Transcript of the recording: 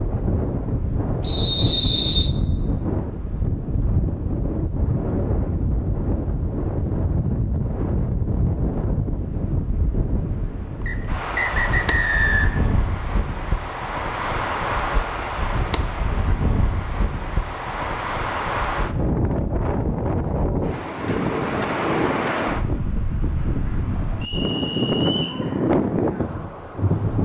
(no speech)